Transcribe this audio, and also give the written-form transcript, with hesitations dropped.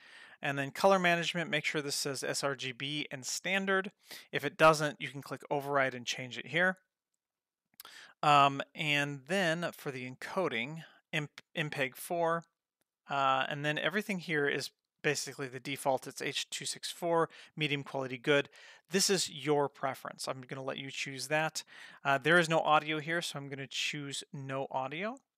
And then color management, make sure this says sRGB and standard. If it doesn't, you can click override and change it here. And then for the encoding, MPEG-4, and then everything here is basically the default. It's H.264, medium quality good. This is your preference. I'm going to let you choose that. There is no audio here, so I'm going to choose no audio.